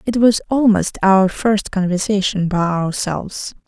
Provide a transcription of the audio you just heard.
It was almost our first conversation by ourselves.